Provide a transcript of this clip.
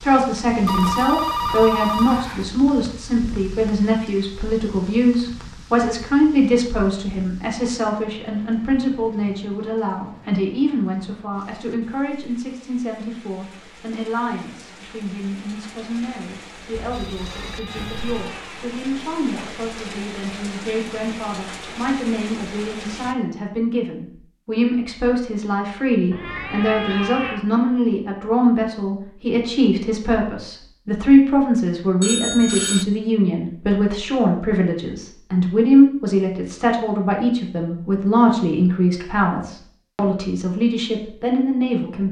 Charles II himself, though he had not the smallest sympathy for his nephew's political views, was as kindly disposed to him as his selfish and unprincipled nature would allow, and he even went so far as to encourage in 1674 an alliance between him and his cousin Mary, the elder daughter of the Duke of York, with whom far more closely than to his great-grandfather might the name of William the Silent have been given. William exposed his life freely, and though the result was nominally a drawn battle, he achieved his purpose. The 3 provinces were readmitted into the Union, but with shorn privileges, and William was elected stadtholder by each of them with largely increased powers, qualities of leadership than in the naval campaign.